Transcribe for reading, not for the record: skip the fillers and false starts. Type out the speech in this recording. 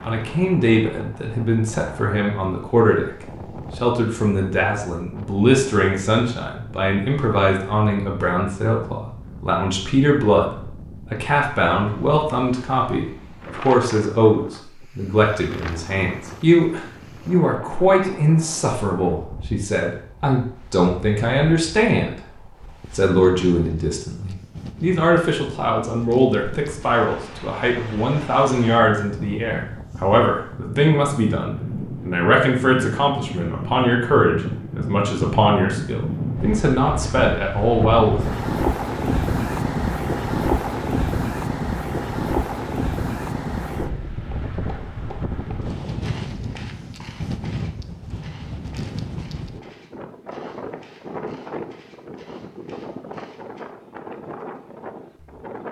On a cane daybed that had been set for him on the quarterdeck, sheltered from the dazzling, blistering sunshine by an improvised awning of brown sailcloth, lounged Peter Blood, a calf-bound, well-thumbed copy of Horace's Odes, neglected in his hands. You are quite insufferable, she said. I don't think I understand, said Lord Julian distantly. These artificial clouds unrolled their thick spirals to a height of 1,000 yards into the air. However, the thing must be done, and I reckon for its accomplishment upon your courage as much as upon your skill. Things had not sped at all well with him.